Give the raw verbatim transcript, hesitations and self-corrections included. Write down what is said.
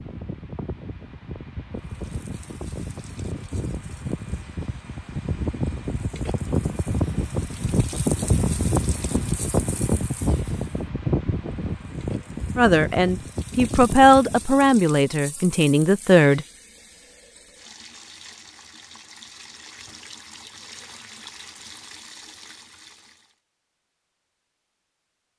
Brother, and he propelled a perambulator containing the third.